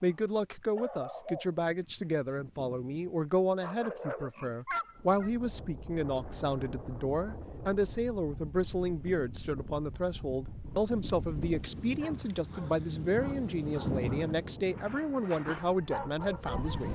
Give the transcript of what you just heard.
May good luck go with us. Get your baggage together and follow me, or go on ahead if you prefer." While he was speaking, a knock sounded at the door, and a sailor with a bristling beard stood upon the threshold. He told himself of the expedient suggested by this very ingenious lady, and next day everyone wondered how a dead man had found his way